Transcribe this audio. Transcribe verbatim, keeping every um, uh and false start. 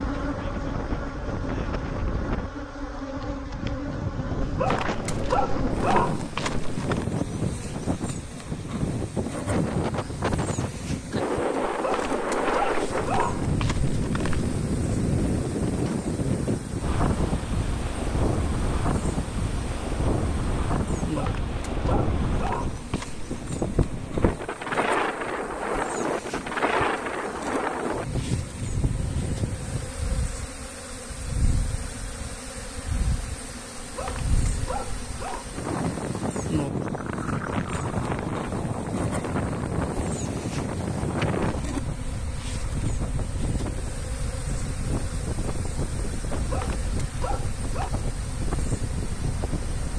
(no speech)